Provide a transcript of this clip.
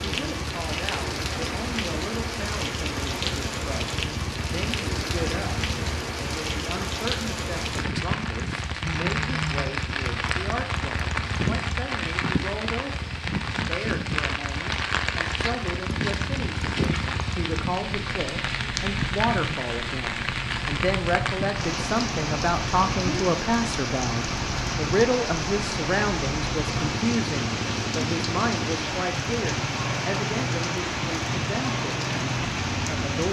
Called the cliff and waterfall again, and then recollected something about talking to a passerby. The riddle of his surroundings was confusing, but his mind was quite clear. Evidently his sleep had benefited him.